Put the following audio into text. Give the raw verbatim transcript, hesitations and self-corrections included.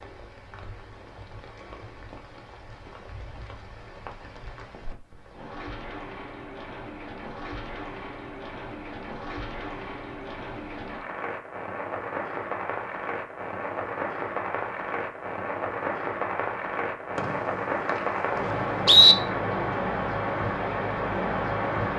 (no speech)